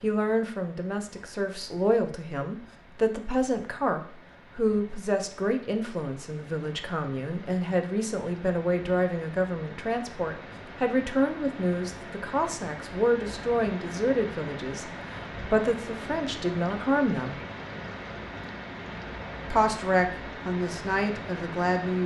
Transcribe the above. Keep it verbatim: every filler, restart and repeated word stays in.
He learned from domestic serfs loyal to him that the peasant Karp, who possessed great influence in the village commune and had recently been away driving a government transport, had returned with news that the Cossacks were destroying deserted villages, but that the French did not harm them. Kostrek, on this night of the glad New